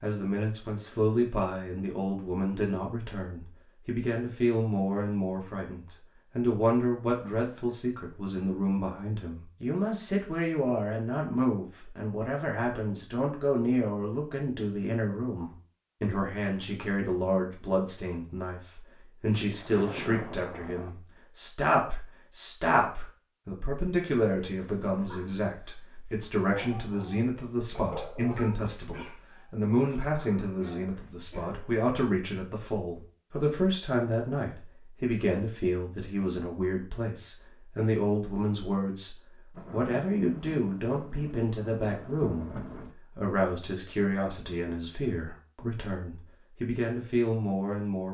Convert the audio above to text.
As the minutes went slowly by and the old woman did not return, he began to feel more and more frightened, and to wonder what dreadful secret was in the room behind him. "You must sit where you are and not move, and whatever happens don't go near or look into the inner room." In her hand she carried a large blood stained knife, and she still shrieked after him: "Stop! Stop!" The perpendicularity of the gun was exact, its direction to the zenith of the spot incontestable, and the moon passing to the zenith of the spot, we ought to reach it at the full. For the first time that night he began to feel that he was in a weird place, and the old woman's words, "Whatever you do, don't peep into the back room," aroused his curiosity, and his fear returned. He began to feel more and more